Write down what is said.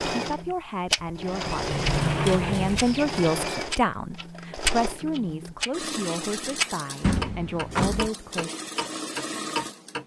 Keep up your head and your heart. Your hands and your heels keep down. Press your knees close to your horse's thigh and your elbows close.